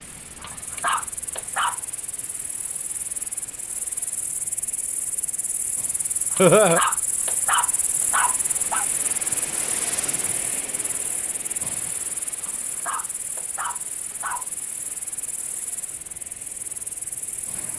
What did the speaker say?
(no speech)